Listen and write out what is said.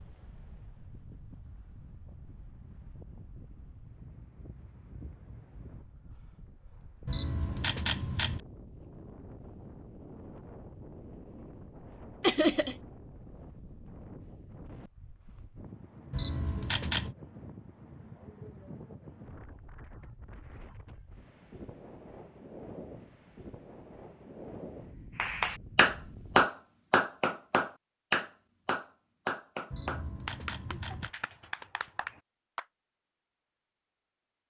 (no speech)